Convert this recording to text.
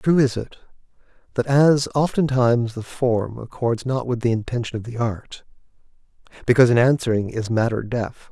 True is it, that as oftentimes the form accords not with the intention of the art, because in answering is matter deaf,